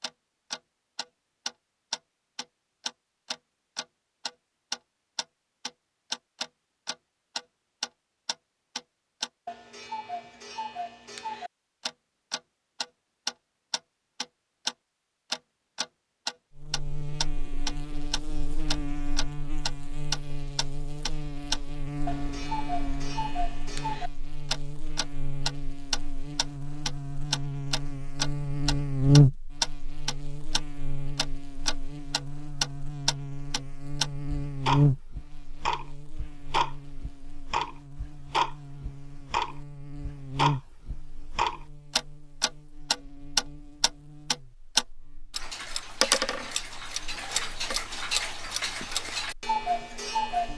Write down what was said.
(no speech)